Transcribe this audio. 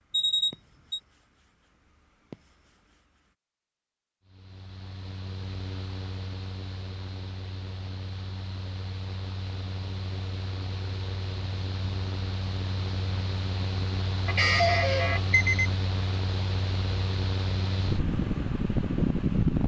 (no speech)